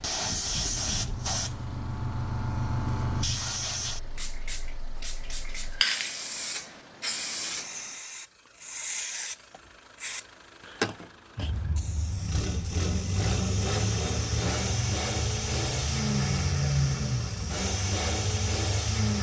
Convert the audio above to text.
(no speech)